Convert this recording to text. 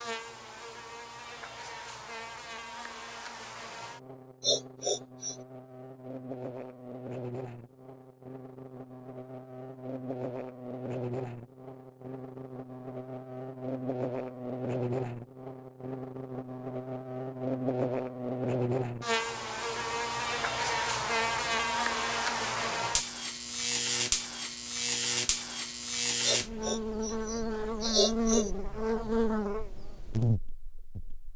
(no speech)